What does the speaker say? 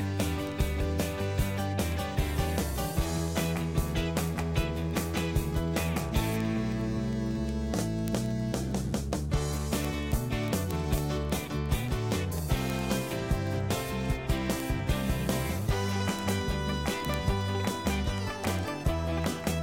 (no speech)